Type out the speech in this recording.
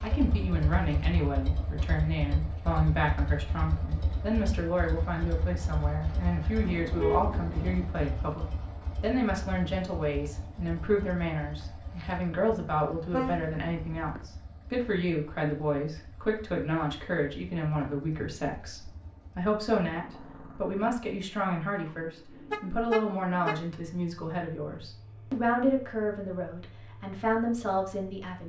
"I can beat you in running, anyway," returned Nan, falling back on her strong point. "Then Mr. Lorry will find you a place somewhere, and in a few years we will all come to hear you play in public. Then they must learn gentle ways, and improve their manners, and having girls about will do it better than anything else." "Good for you!" cried the boys, quick to acknowledge courage even in one of the weaker sex. "I hope so, Nat. But we must get you strong and hearty first, and put a little more knowledge into this musical head of yours." They rounded a curve in the road, and found themselves in the avenue.